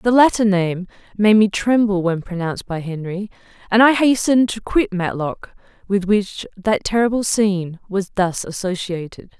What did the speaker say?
The latter name made me tremble when pronounced by Henry, and I hastened to quit Matlock, with which that terrible scene was thus associated.